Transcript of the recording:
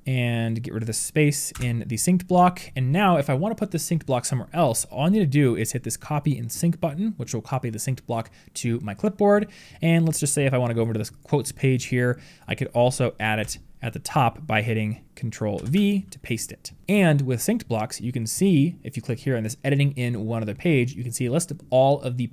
and get rid of the space in the synced block. And now if I want to put the synced block somewhere else, all I need to do is hit this copy and sync button, which will copy the synced block to my clipboard. And let's just say if I want to go over to this quotes page here, I could also add it at the top by hitting Control-V to paste it. And with synced blocks, you can see, if you click here on this editing in one other page, you can see a list of all of the